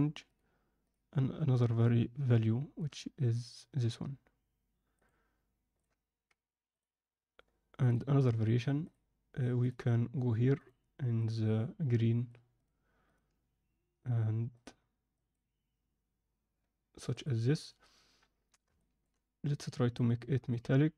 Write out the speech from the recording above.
and another value, which is this one. And another variation, we can go here in the green and such as this. Let's try to make it metallic.